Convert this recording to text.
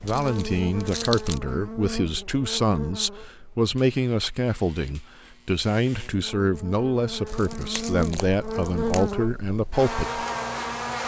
Valentine the carpenter, with his 2 sons, was making a scaffolding, designed to serve no less a purpose than that of an altar and a pulpit.